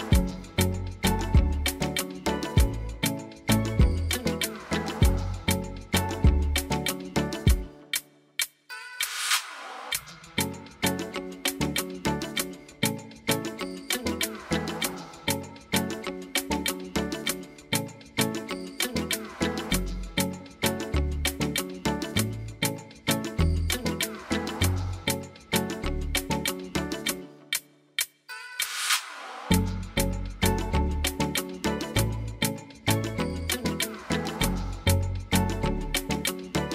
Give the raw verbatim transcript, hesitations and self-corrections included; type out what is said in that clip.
(no speech)